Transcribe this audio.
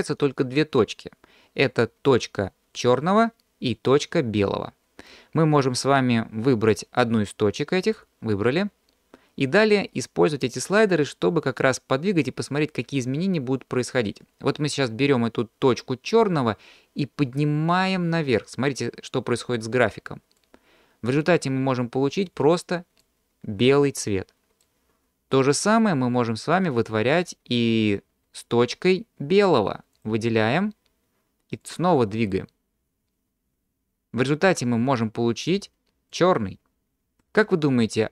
только две точки. Это точка черного и точка белого. Мы можем с вами выбрать одну из точек этих, выбрали, и далее использовать эти слайдеры, чтобы как раз подвигать и посмотреть, какие изменения будут происходить. Вот мы сейчас берем эту точку черного и поднимаем наверх. Смотрите, что происходит с графиком. В результате мы можем получить просто белый цвет. То же самое мы можем с вами вытворять и с точкой белого. Выделяем и снова двигаем. В результате мы можем получить черный. Как вы думаете,